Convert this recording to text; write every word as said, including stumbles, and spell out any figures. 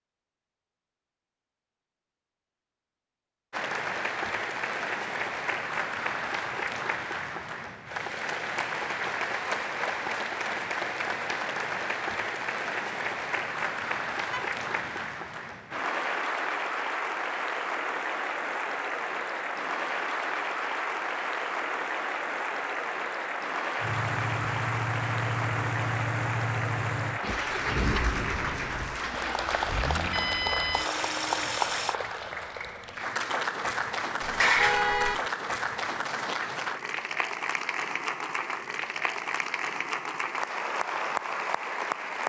(no speech)